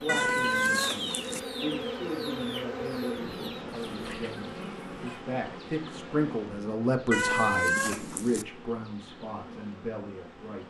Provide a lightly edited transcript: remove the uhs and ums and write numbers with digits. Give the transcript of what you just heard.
His back thick sprinkled as a leopard's hide with rich brown spots and belly upright.